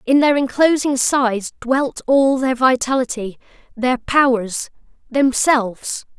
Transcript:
In their enclosing sides dwelt all their vitality, their powers, themselves.